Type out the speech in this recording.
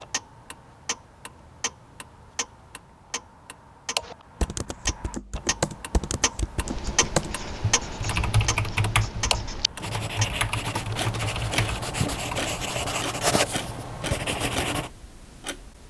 (no speech)